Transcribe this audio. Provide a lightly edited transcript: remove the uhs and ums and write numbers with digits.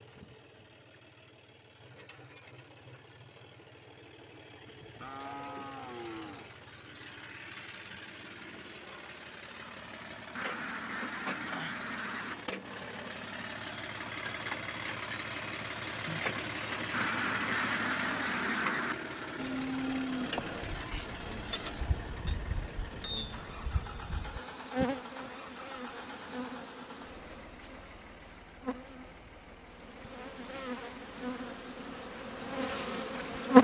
(no speech)